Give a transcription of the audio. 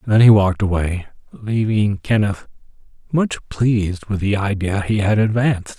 Then he walked away, leaving Kenneth much pleased with the idea he had advanced.